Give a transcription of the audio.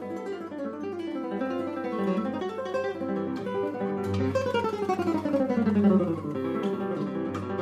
(no speech)